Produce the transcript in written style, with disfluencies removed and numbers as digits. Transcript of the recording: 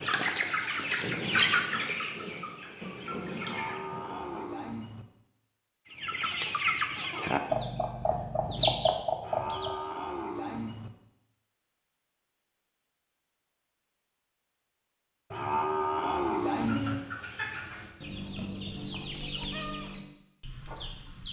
(no speech)